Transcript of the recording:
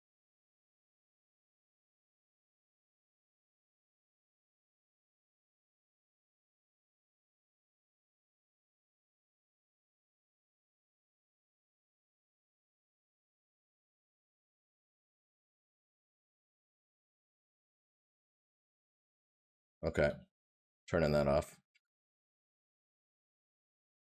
Okay, turning that off.